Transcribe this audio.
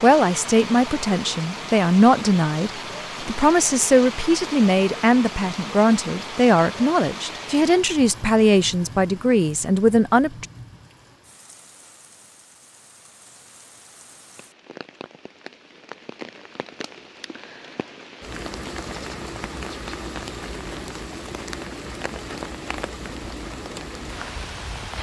Well, I state my pretension. They are not denied. The promises so repeatedly made and the patent granted, they are acknowledged. She had introduced palliations by degrees and with an